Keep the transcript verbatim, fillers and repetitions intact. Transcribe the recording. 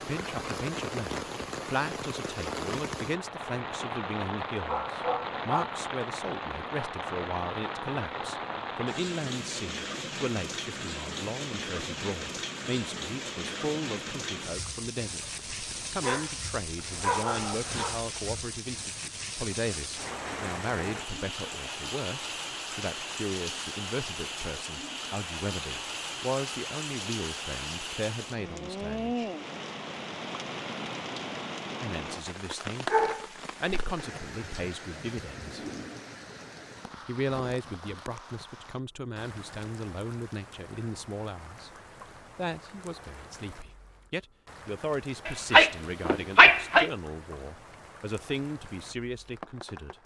Bench after bench of men, flat as a table against the flanks of the ringing hills, marks where the salt lake rested for a while in its collapse from an inland sea to a lake fifty miles long and thirty broad. Main Street was full of country folk from the desert, come in to trade with the Zion Mercantile Cooperative Institute. Polly Davis, now married, for better or for worse, to that curious invertebrate person, Algie Weatherby, was the only real friend Claire had made on the stage. And answers of this thing, and it consequently pays good dividends. He realised with the abruptness which comes to a man who stands alone with nature in the small hours, that he was very sleepy. Yet the authorities persist in regarding an external war as a thing to be seriously considered.